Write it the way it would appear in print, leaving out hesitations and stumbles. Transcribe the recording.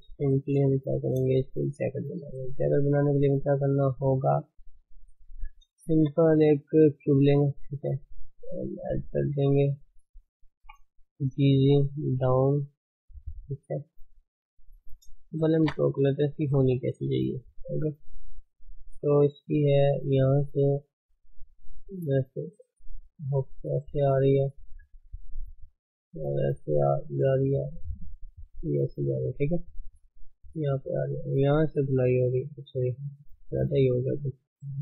Simply हम क्या करेंगे, इसको चैटर बनाएंगे। चैटर बनाने के लिए क्या करना होगा, सिंपल एक क्यूब लेंगे, ठीक है, ऐड कर देंगे जी डाउन, ठीक है। पहले हम टॉप लेते हैं, इसकी होनी कैसी चाहिए, ओके। तो इसकी है यहाँ से जैसे ऐसे आ रही है और ऐसे जा रही है, ऐसे जा रही है, ठीक है, यहाँ पे आ रही है, यहाँ से धुलाई हो रही है, अच्छा ज़्यादा ही होगा कुछ।